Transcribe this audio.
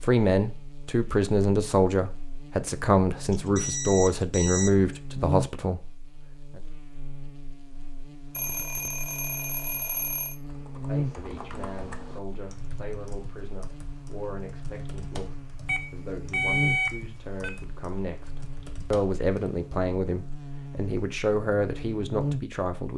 3 men, 2 prisoners and a soldier, had succumbed since Rufus Dawes had been removed to the hospital. The face of each man, soldier, sailor or prisoner wore an expectant look, as though he wondered whose turn would come next. The girl was evidently playing with him, and he would show her that he was not to be trifled with.